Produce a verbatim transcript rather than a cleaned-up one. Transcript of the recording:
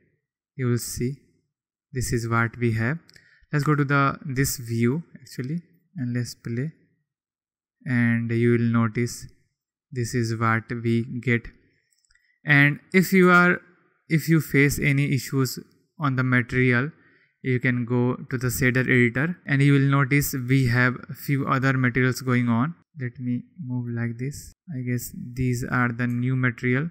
you will see this is what we have. Let's go to the this view actually and let's play, and you will notice this is what we get. And if you are if you face any issues on the material, you can go to the shader editor and you will notice we have a few other materials going on. Let me move like this. I guess these are the new material